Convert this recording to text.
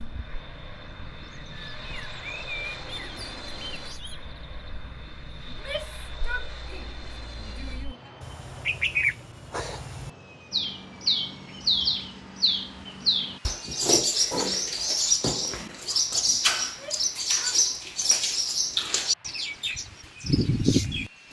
(no speech)